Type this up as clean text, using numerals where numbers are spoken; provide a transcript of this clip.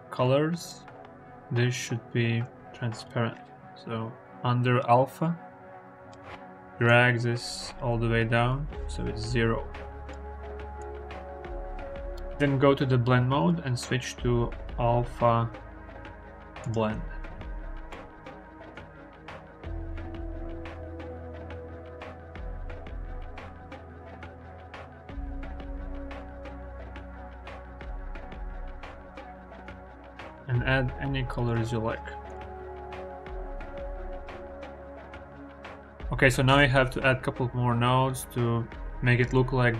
colors, this should be transparent. So under alpha, drag this all the way down so it's 0. Then go to the blend mode and switch to alpha blend. And add any colors you like. Okay, so now you have to add a couple more nodes to make it look like